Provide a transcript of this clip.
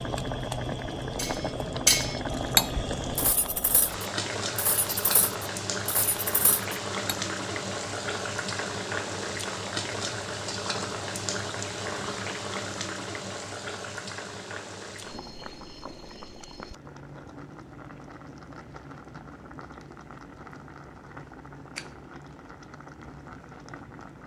(no speech)